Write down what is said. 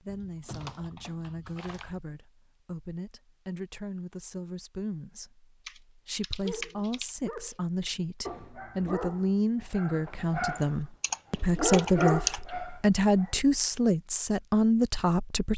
Then they saw Aunt Joanna go to the cupboard, open it, and return with the silver spoons. She placed all 6 on the sheet, and with a lean finger counted them, the pecks of the roof, and had 2 slates set on the top to